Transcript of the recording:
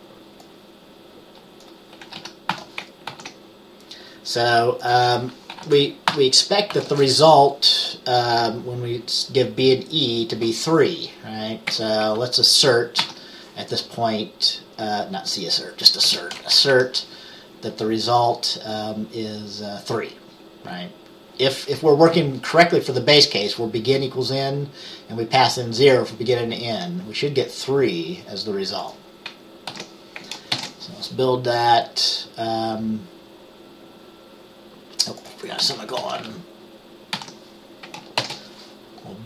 So we expect that the result when we give B and E to be 3, right? So let's assert at this point, not C assert, just assert that the result is 3, right? If we're working correctly for the base case, we're begin equals n, and we pass in 0 for begin and n, we should get 3 as the result. So let's build that. Oh, we got a semicolon.